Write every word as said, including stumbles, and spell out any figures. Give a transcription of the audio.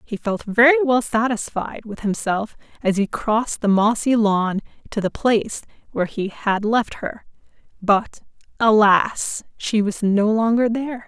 He felt very well satisfied with himself as he crossed the mossy lawn to the place where he had left her. But, alas, she was no longer there.